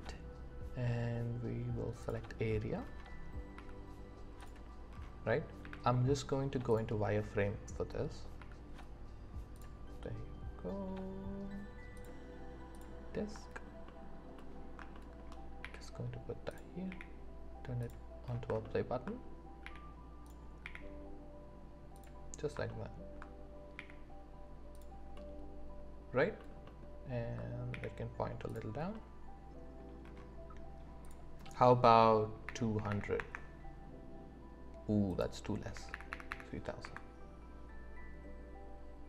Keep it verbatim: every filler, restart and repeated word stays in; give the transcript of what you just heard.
and we will select area, right? I'm just going to go into wireframe for this. There you go. Disk. Just going to put that here. Turn it onto our play button. Just like that. Right? And it can point a little down. How about two hundred? Ooh, that's too less. three thousand.